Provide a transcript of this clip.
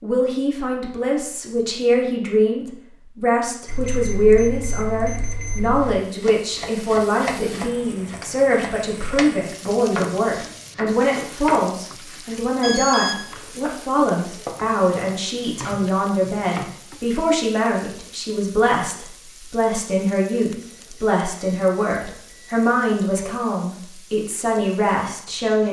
Will he find bliss which here he dreamed, rest which was weariness on earth, knowledge which, if o'er life it beamed, served but to prove it void of worth? And when it falls, and when I die, what follows, bowed and sheet on yonder bed? Before she married, she was blessed, blessed in her youth, blessed in her word. Her mind was calm, its sunny rest shone